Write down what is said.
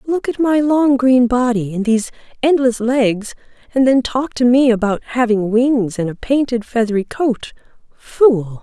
Look at my long green body and these endless legs, and then talk to me about having wings and a painted feathery coat. Fool!